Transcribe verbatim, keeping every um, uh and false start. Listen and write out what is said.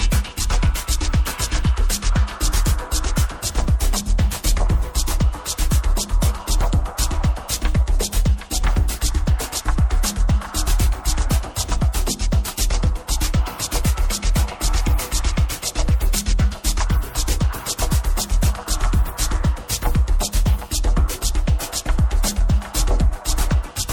(no speech)